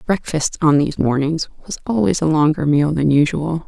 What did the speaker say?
Breakfast on these mornings was always a longer meal than usual.